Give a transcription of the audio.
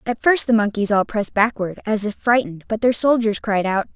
At first the monkeys all pressed backward, as if frightened, but their soldiers cried out,